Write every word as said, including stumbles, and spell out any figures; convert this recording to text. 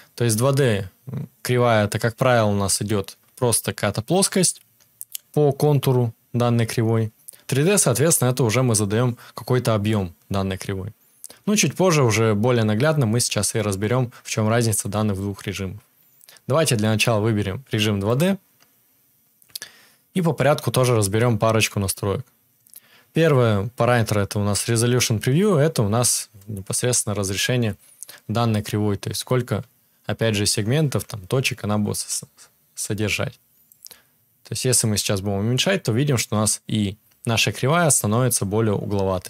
То есть два дэ кривая, это, как правило, у нас идет просто какая-то плоскость по контуру данной кривой. три дэ, соответственно, это уже мы задаем какой-то объем данной кривой. Ну, чуть позже, уже более наглядно, мы сейчас и разберем, в чем разница данных двух режимов. Давайте для начала выберем режим два дэ. И по порядку тоже разберем парочку настроек. Первый параметр — это у нас Resolution Preview. Это у нас непосредственно разрешение данной кривой. То есть сколько, опять же, сегментов, там, точек она будет содержать. То есть если мы сейчас будем уменьшать, то видим, что у нас и наша кривая становится более угловатой.